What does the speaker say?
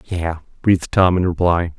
Yeah, breathed Tom in reply.